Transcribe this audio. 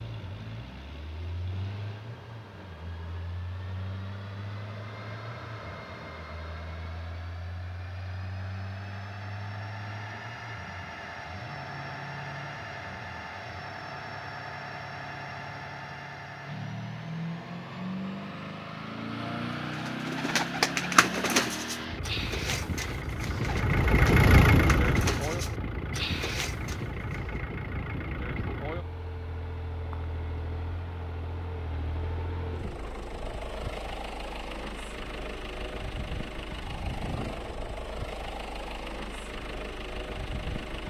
(no speech)